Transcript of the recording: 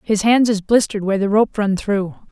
His hands is blistered where the rope run through.